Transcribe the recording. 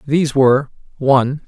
These were 1.